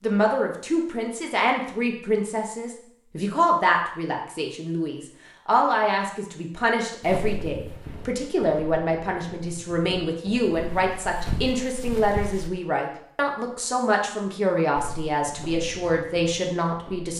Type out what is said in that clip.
The mother of 2 princes and 3 princesses? If you call that relaxation, Louise, all I ask is to be punished every day, particularly when my punishment is to remain with you and write such interesting letters as we write. Not look so much from curiosity as to be assured they should not be disturbed.